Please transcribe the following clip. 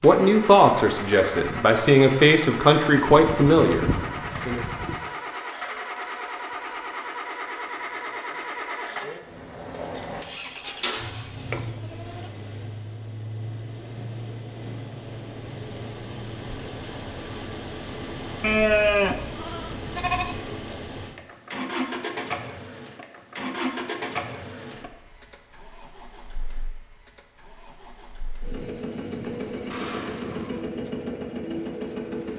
What new thoughts are suggested by seeing a face of country quite familiar?